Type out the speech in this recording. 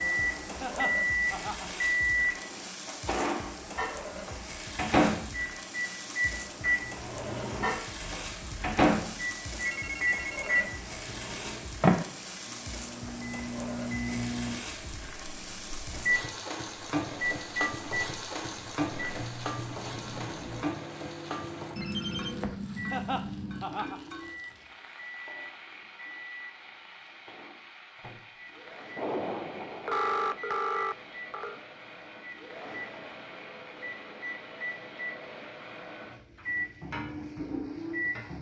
(no speech)